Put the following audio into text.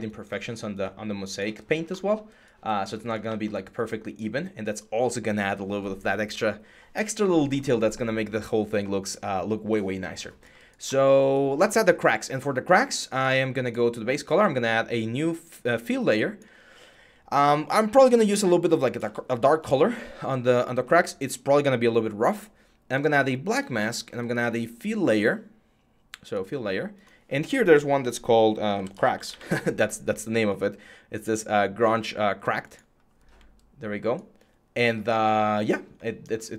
imperfections on the mosaic paint as well. So it's not going to be like perfectly even, and that's also going to add a little bit of that extra little detail that's going to make the whole thing look way nicer. So let's add the cracks, and for the cracks I am going to go to the base color. I'm going to add a new fill layer. I'm probably going to use a little bit of like a dark color on the cracks. It's probably going to be a little bit rough. And I'm going to add a black mask, and I'm going to add a fill layer. So fill layer. And here there's one that's called cracks. that's the name of it. It's this grunge cracked. There we go. And yeah, it's